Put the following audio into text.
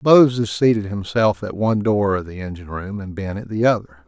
Moses seated himself at one door of the engine room and Ben at the other.